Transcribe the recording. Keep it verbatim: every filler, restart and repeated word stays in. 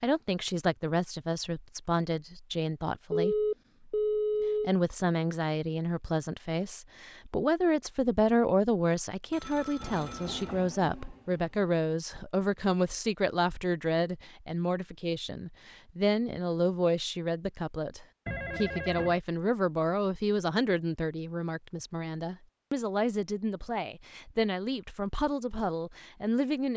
I don't think she's like the rest of us, responded Jane thoughtfully, and with some anxiety in her pleasant face. But whether it's for the better or the worse, I can't hardly tell till she grows up. Rebecca rose, overcome with secret laughter, dread, and mortification. Then, in a low voice, she read the couplet. He could get a wife in Riverboro if he was a hundred and thirty, remarked Miss Miranda. Miss Eliza did in the play. Then I leaped from puddle to puddle, and living in